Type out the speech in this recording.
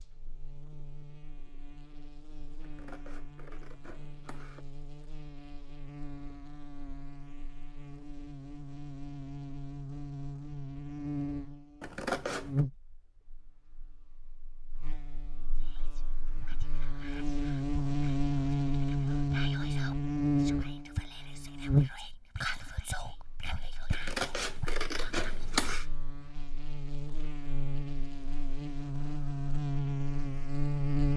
(no speech)